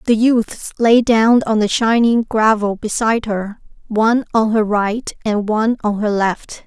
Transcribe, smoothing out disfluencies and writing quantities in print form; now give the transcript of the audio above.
The youths lay down on the shining gravel beside her, one on her right and one on her left.